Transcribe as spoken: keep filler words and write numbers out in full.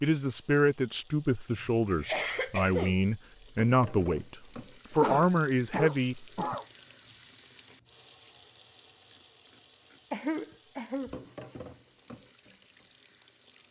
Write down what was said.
It is the spirit that stoopeth the shoulders, I ween, and not the weight. For armor is heavy,